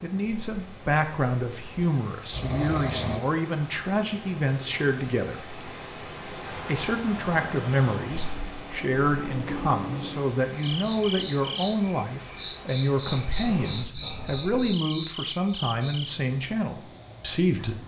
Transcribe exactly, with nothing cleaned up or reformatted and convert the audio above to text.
It needs a background of humorous, wearisome, or even tragic events shared together. A certain tract of memories shared in common so that you know that your own life and your companions have really moved for some time in the same channel. Perceived